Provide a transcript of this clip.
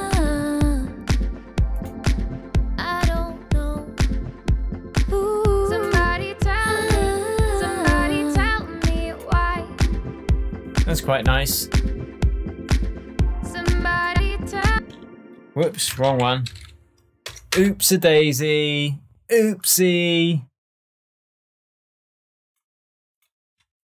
I don't know. Ooh. Somebody tell me why. That's quite nice. Somebody tell. Whoops, wrong one. Oops-a-daisy. Oopsie.